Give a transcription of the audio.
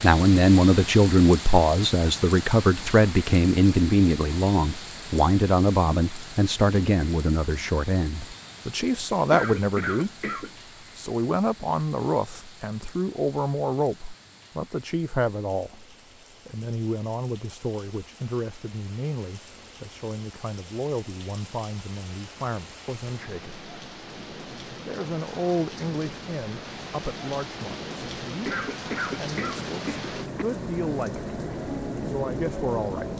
Now and then one of the children would pause as the recovered thread became inconveniently long, wind it on the bobbin, and start again with another short end. The chief saw that would never do, so he went up on the roof and threw over more rope. Let the chief have it all. And then he went on with the story, which interested me mainly as showing the kind of loyalty one finds among these firemen. It was unshaken. There's an old English inn up at Larchmont, said he, and this looks a good deal like it. So I guess we're all right.